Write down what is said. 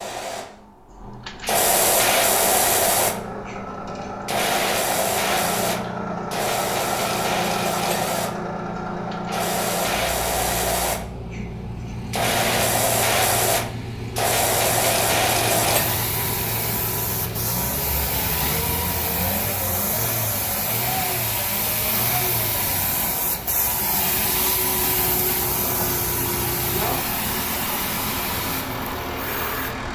(no speech)